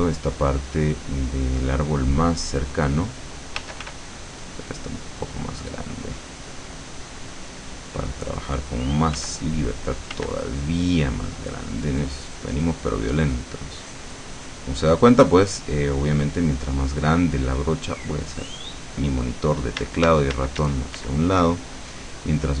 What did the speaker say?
esta parte del árbol más cercano. Está un poco más grande para trabajar con más libertad, todavía más grande. Venimos pero violentos. Como se da cuenta, pues obviamente mientras más grande la brocha, voy a hacer mi monitor de teclado y ratón hacia un lado, mientras